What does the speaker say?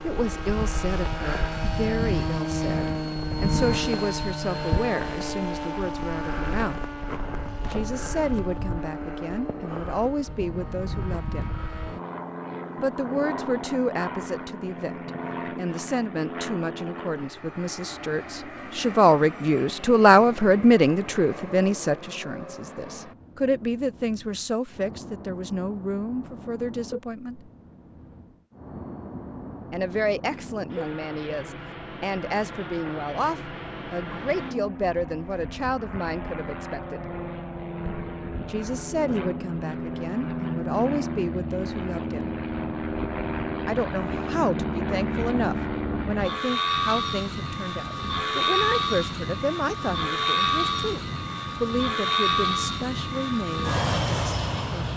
It was ill said of her, very ill said, and so she was herself aware as soon as the words were out of her mouth. Jesus said he would come back again, and would always be with those who loved him. But the words were too apposite to the event, and the sentiment too much in accordance with Mrs. Sturt's chivalric views to allow of her admitting the truth of any such assurance as this. Could it be that things were so fixed that there was no room for further disappointment? And a very excellent young man he is, and as for being well off, a great deal better than what a child of mine could have expected. Jesus said he would come back again and would always be with those who loved him. I don't know how to be thankful enough when I think how things have turned out. But when I first heard of him, I thought he was dangerous too. Believed that he had been specially made just for her.